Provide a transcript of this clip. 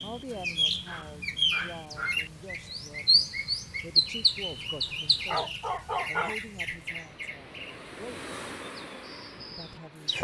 All the animals howled and growled and rushed toward him, but the chief wolf got to him first, and holding up his hands, wait! But having